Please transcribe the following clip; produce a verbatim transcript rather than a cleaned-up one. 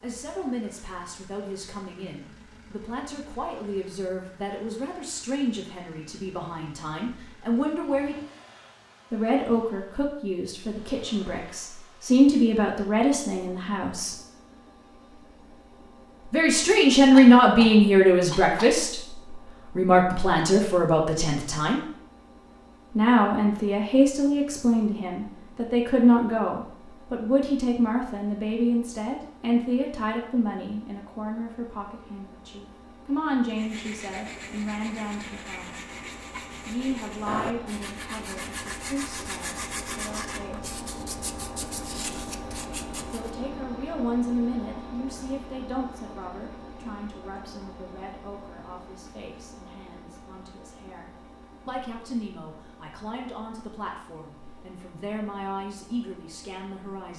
As several minutes passed without his coming in, the planter quietly observed that it was rather strange of Henry to be behind time, and wonder where he... The red ochre cook used for the kitchen bricks seemed to be about the reddest thing in the house. "Very strange Henry not being here to his breakfast," remarked the planter for about the tenth time. Now Anthea hastily explained to him that they could not go, but would he take Martha and the baby instead? Anthea tied up the money in a corner of her pocket handkerchief. "Come on, Jane," she said, and ran down to the house. "Ye have lied under the cover of the true star of face. We'll take our real ones in a minute. You see if they don't," said Robert, trying to rub some of the red ochre off his face and hands onto his hair. Like Captain Nemo, I climbed onto the platform, and from there my eyes eagerly scanned the horizon.